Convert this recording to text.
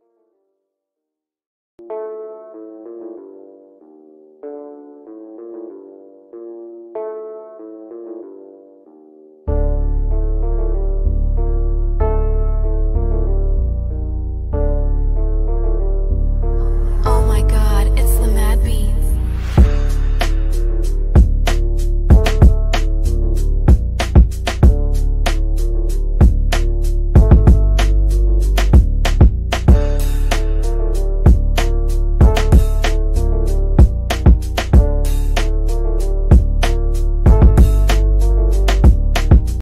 (no speech)